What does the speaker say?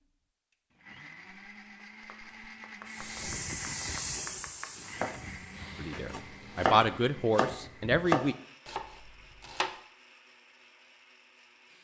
There. I bought a good horse, and every week